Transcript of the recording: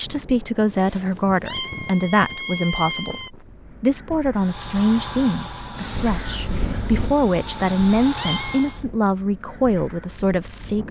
to speak to Cosette of her garter, and that was impossible. This bordered on a strange theme, the flesh, before which that immense and innocent love recoiled with a sort of sacred